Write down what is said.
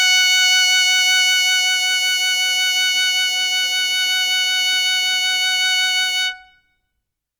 (no speech)